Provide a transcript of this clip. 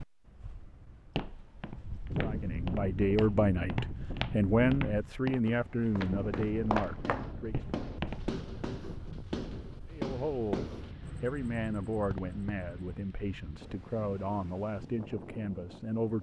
dragoning by day or by night. And when at 3 in the afternoon of a day in March, every man aboard went mad with impatience to crowd on the last inch of canvas and over